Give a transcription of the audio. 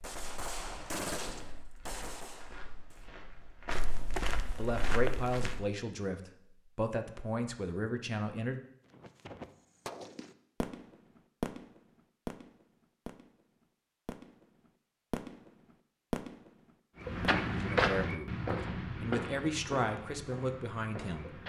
The left great piles of glacial drift, both at the points where the river channel entered and with every stride, Crispin looked behind him.